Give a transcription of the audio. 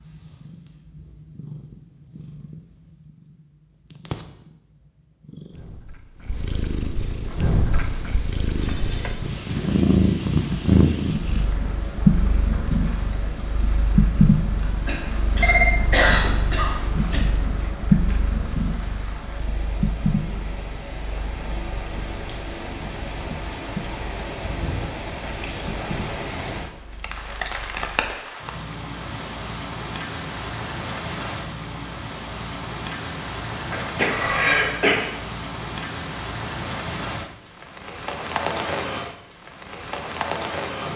(no speech)